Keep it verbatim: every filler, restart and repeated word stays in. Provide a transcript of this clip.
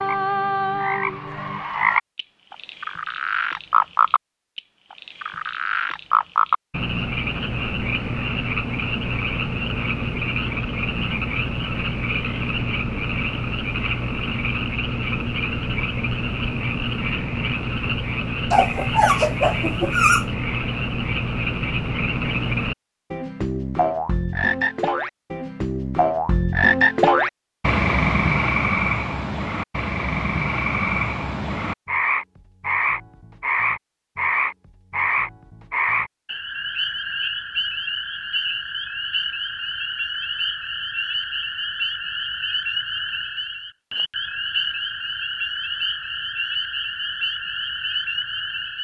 (no speech)